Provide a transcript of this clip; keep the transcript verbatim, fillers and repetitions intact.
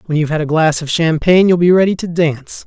When you've had a glass of champagne, you'll be ready to dance.